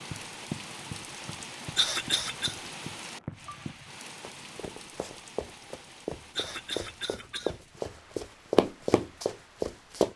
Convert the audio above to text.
(no speech)